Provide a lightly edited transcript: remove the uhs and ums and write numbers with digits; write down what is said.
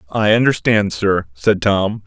"I understand, sir," said Tom.